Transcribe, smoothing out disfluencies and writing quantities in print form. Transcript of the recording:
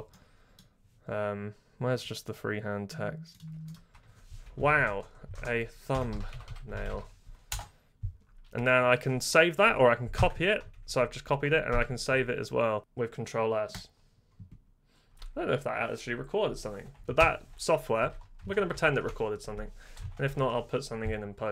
Where's just the freehand text? Wow, a thumbnail. And now I can save that, or I can copy it. So I've just copied it, and I can save it as well with Control-S. I don't know if that actually recorded something, but that software, we're going to pretend it recorded something. And if not, I'll put something in post.